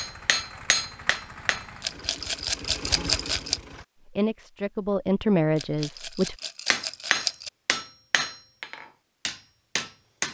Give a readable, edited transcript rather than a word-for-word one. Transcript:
Inextricable intermarriages, which